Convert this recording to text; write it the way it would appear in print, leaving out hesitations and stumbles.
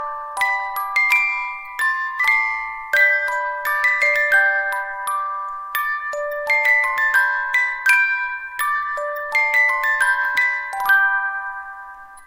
(no speech)